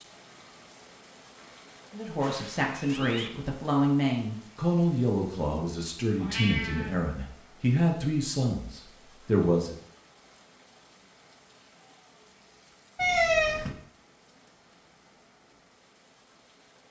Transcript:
Horse of Saxon breed with a flowing mane. Conall Yellowclaw was a sturdy tenant in Erin. He had 3 sons. There was